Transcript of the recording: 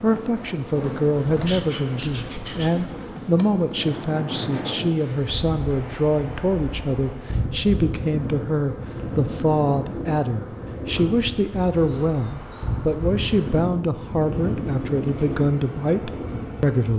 Her affection for the girl had never been deep, and the moment she fancied she and her son were drawing toward each other, she became to her the thawed adder. She wished the adder well, but was she bound to harbor it after it had begun to bite?